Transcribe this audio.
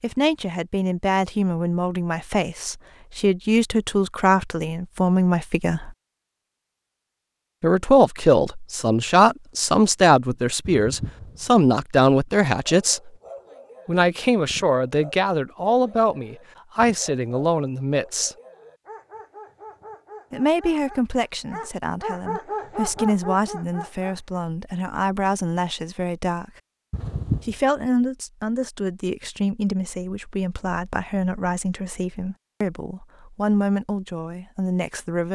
If nature had been in bad humour when moulding my face, she had used her tools craftily in forming my figure. There were 12 killed, some shot, some stabbed with their spears, some knocked down with their hatchets. When I came ashore, they gathered all about me, I sitting alone in the midst. "It may be her complexion," said Aunt Helen. "Her skin is whiter than the fairest blonde, and her eyebrows and lashes very dark." She felt and understood the extreme intimacy which would be implied by her not rising to receive him. Terrible, one moment all joy, and the next the reverse.